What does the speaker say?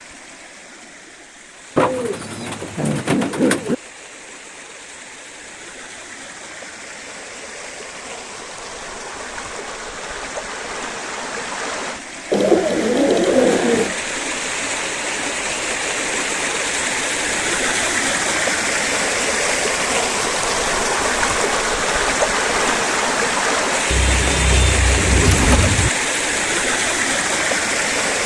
(no speech)